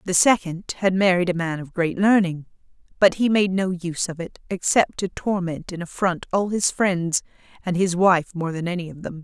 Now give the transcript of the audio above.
The second had married a man of great learning, but he made no use of it, except to torment and affront all his friends, and his wife more than any of them.